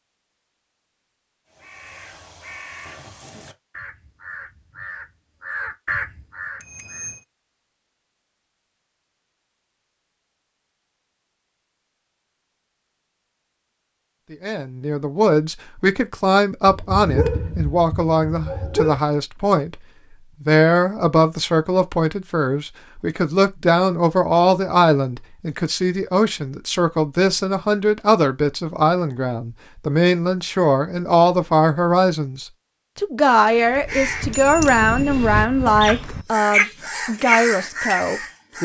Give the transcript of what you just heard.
The end, near the woods, we could climb up on it and walk along to the highest point. There, above the circle of pointed firs, we could look down over all the island and could see the ocean that circled this and 100 other bits of island ground, the mainland shore, and all the far horizons. To gyre is to go round and round like a gyroscope.